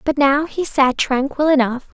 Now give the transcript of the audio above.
But now he sat tranquil enough,